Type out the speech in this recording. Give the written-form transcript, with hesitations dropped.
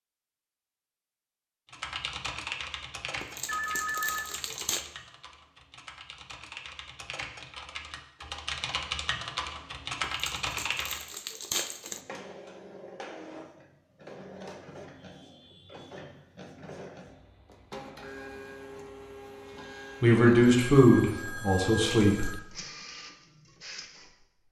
We've reduced food, also sleep.